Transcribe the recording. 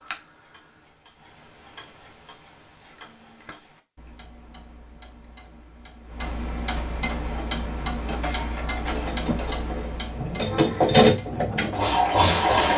(no speech)